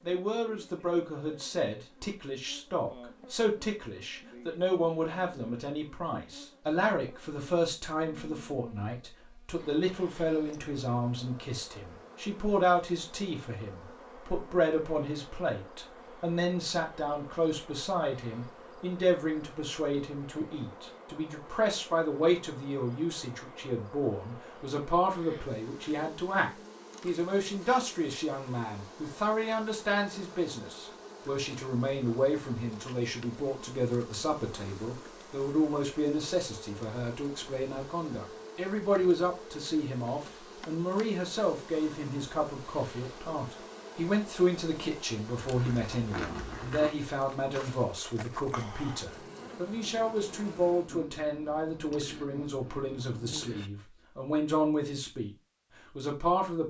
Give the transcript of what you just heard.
They were, as the broker had said, ticklish stock, so ticklish that no one would have them at any price. Alaric, for the first time for the fortnight, took the little fellow into his arms and kissed him. She poured out his tea for him, put bread upon his plate, and then sat down close beside him, endeavouring to persuade him to eat. To be depressed by the weight of the ill usage which he had borne was a part of the play which he had to act. He is a most industrious young man, who thoroughly understands his business. Were she to remain away from him till they should be brought together at the supper table, there would almost be a necessity for her to explain her conduct. Everybody was up to see him off, and Marie herself gave him his cup of coffee at parting. He went through into the kitchen before he met anyone, and there he found Madame Voss with the cook and Peter. But Michel was too bold to attend either to whisperings or pullings of the sleeve, and went on with his speech. Was a part of the